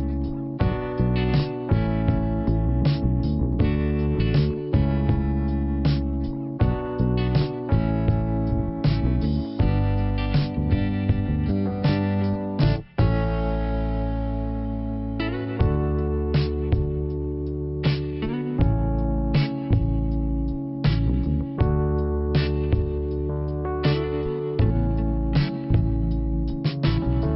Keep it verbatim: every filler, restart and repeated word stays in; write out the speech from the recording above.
(no speech)